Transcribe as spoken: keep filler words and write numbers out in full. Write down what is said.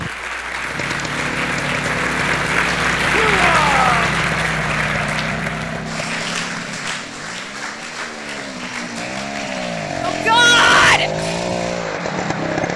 (no speech)